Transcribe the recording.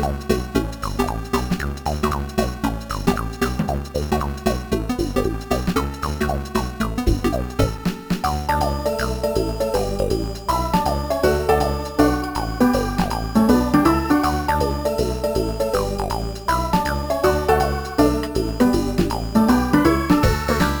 (no speech)